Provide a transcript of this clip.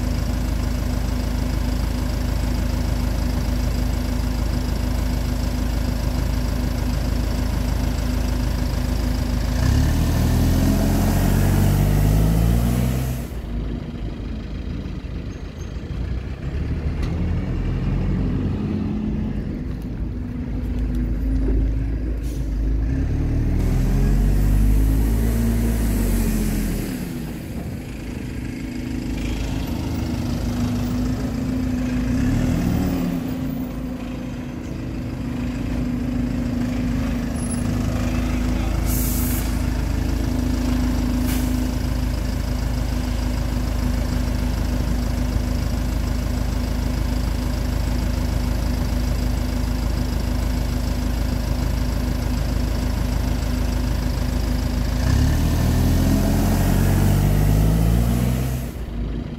(no speech)